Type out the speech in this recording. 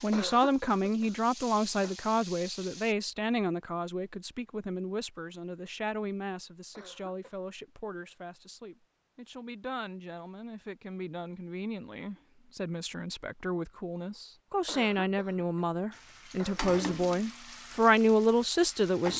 When he saw them coming, he dropped alongside the causeway so that they, standing on the causeway, could speak with him in whispers under the shadowy mass of the 6 Jolly Fellowship porters fast asleep. "It shall be done, gentlemen, if it can be done conveniently," said Mr. Inspector with coolness. "Go saying I never knew a mother," interposed the boy, "for I knew a little sister that was